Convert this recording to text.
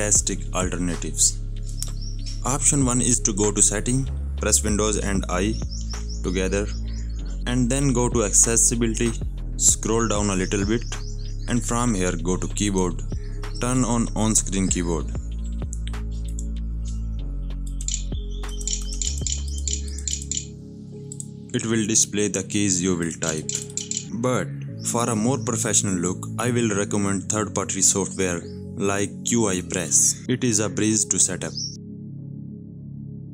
fantastic alternatives. Option 1 is to go to Setting, press Windows and I together, and then go to Accessibility, scroll down a little bit, and from here go to Keyboard, turn on on-screen keyboard. It will display the keys you will type. But for a more professional look, I will recommend third-party software like QI Press. It is a breeze to set up.